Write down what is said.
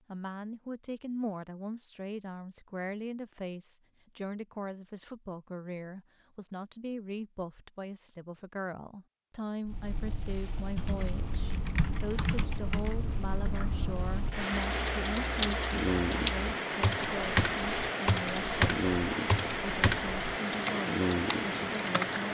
a man who had taken more than one straight arm squarely in the face during the course of his football career was not to be rebuffed by a slip of a girl. Time I pursued my voyage, coasted to the whole Malabar shore, and met the infinitude of the great Portugal East India Trade, which I traced into Rome, and should have laid my